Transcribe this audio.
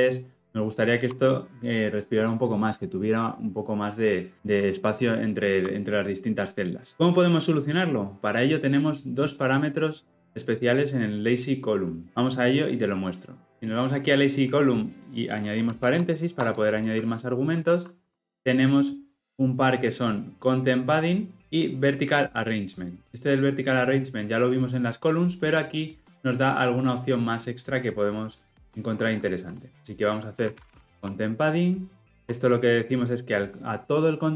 Nos gustaría que esto respirara un poco más, que tuviera un poco más de espacio entre las distintas celdas. ¿Cómo podemos solucionarlo? Para ello tenemos dos parámetros especiales en el Lazy Column. Vamos a ello y te lo muestro. Si nos vamos aquí a Lazy Column y añadimos paréntesis para poder añadir más argumentos, tenemos un par que son Content Padding y Vertical Arrangement. Este del Vertical Arrangement ya lo vimos en las columns, pero aquí nos da alguna opción más extra que podemos encontrar interesante. Así que vamos a hacer Content Padding. Esto lo que decimos es que a todo el contenido